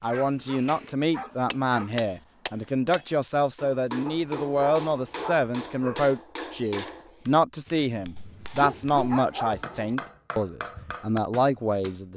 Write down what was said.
I want you not to meet that man here, and to conduct yourself so that neither the world nor the servants can reproach you not to see him. That's not much, I think. And that like waves of the